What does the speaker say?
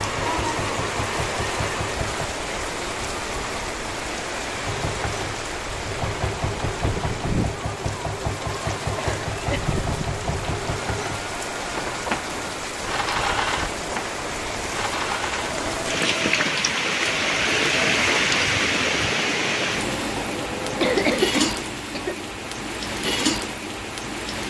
(no speech)